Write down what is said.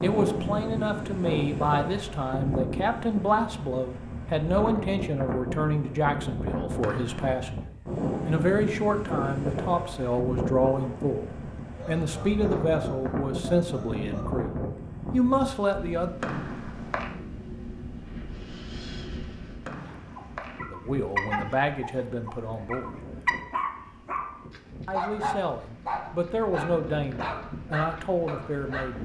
It was plain enough to me by this time that Captain Blastblow had no intention of returning to Jacksonville for his passengers. In a very short time, the topsail was drawing full, and the speed of the vessel was sensibly increased. You must let the wheel when the baggage had been put on board. Lively sailing, but there was no danger, and I told a fair maiden